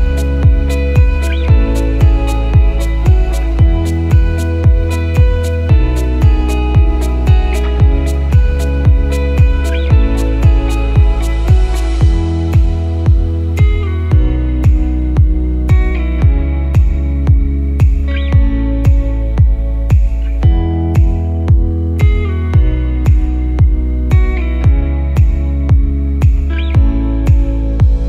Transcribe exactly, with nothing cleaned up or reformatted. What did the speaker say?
(no speech)